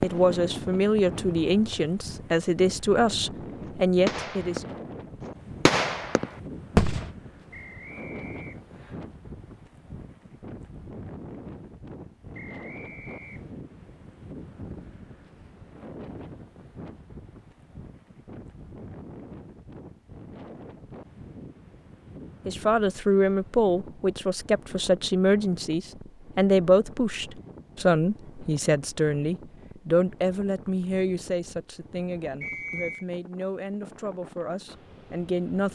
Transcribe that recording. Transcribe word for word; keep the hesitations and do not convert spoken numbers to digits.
It was as familiar to the ancients as it is to us, and yet it is... His father threw him a pole, which was kept for such emergencies, and they both pushed. "Son," he said sternly, "don't ever let me hear you say such a thing again. You have made no end of trouble for us, and gained nothing